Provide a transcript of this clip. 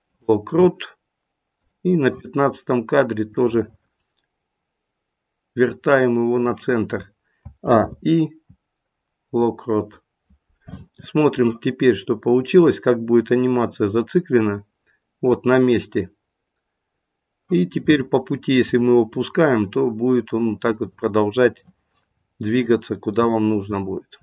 локрут. И на 15 кадре тоже вертаем его на центр. И локрут. Смотрим теперь, что получилось, как будет анимация зациклена. Вот на месте. И теперь по пути, если мы его пускаем, то будет он так вот продолжать двигаться, куда вам нужно будет.